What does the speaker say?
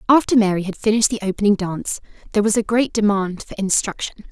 After Mary had finished the opening dance, there was a great demand for instruction.